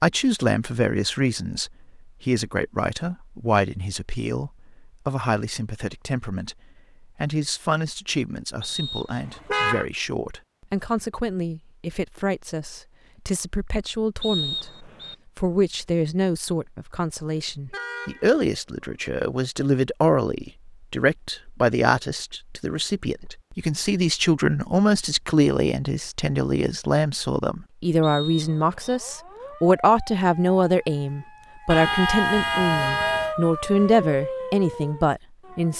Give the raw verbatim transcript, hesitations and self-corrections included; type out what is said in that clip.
I choose Lamb for various reasons. He is a great writer, wide in his appeal, of a highly sympathetic temperament, and his finest achievements are simple and very short. And consequently, if it frights us, 'tis a perpetual torment, for which there is no sort of consolation. The earliest literature was delivered orally, direct by the artist to the recipient. You can see these children almost as clearly and as tenderly as Lamb saw them. Either our reason mocks us, or it ought to have no other aim, but our contentment only, nor to endeavour anything but, in